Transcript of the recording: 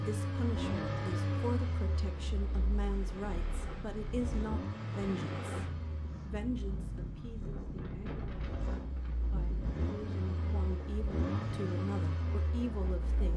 This punishment is for the protection of man's rights, but it is not vengeance. Vengeance appeases the anger by opposing one evil to another, or evil of things.